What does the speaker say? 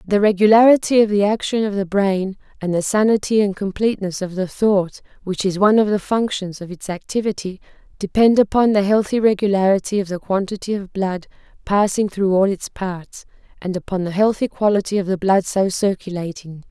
The regularity of the action of the brain and the sanity and completeness of the thought, which is one of the functions of its activity, depend upon the healthy regularity of the quantity of blood passing through all its parts, and upon the healthy quality of the blood so circulating.